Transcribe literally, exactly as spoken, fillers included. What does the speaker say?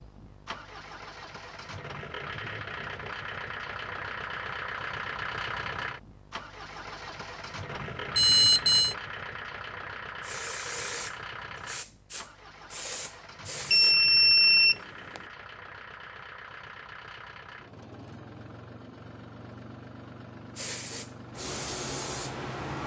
(no speech)